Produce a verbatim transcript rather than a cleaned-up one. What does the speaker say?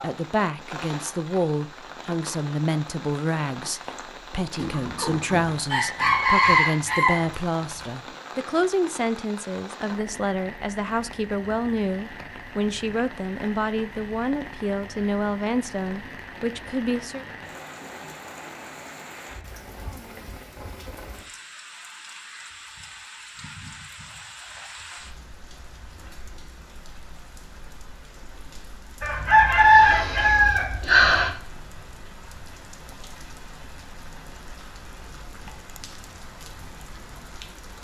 At the back, against the wall, hung some lamentable rags, petticoats and trousers, puckered against the bare plaster. The closing sentences of this letter, as the housekeeper well knew when she wrote them, embodied the one appeal to Noel Vanstone which could be certain.